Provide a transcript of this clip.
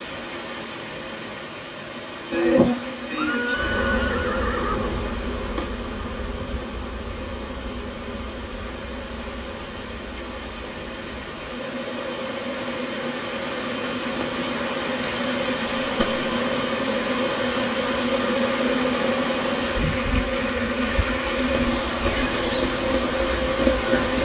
(no speech)